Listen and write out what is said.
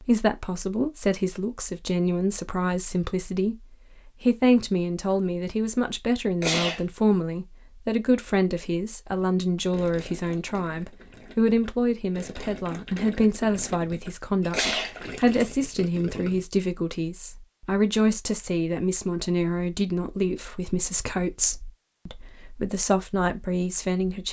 "Is that possible?" said his looks of genuine, surprised simplicity. He thanked me, and told me that he was much better in the world than formerly; that a good friend of his, a London jeweller of his own tribe, who had employed him as a pedlar, and had been satisfied with his conduct, had assisted him through his difficulties. I rejoiced to see that Miss Montenero did not live with Mrs. Coates, with the soft night breeze fanning her